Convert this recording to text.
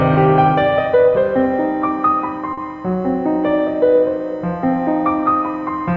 (no speech)